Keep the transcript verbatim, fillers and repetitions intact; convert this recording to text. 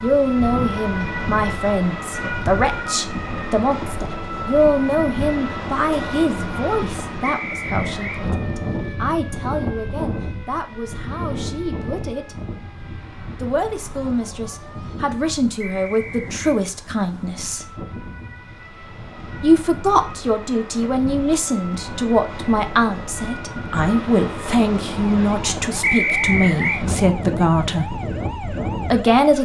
You'll know him, my friends, the wretch, the monster. You'll know him by his voice. That was how she put it. I tell you again, that was how she put it. The worthy schoolmistress had written to her with the truest kindness. You forgot your duty when you listened to what my aunt said. I will thank you not to speak to me, said the garter. Again it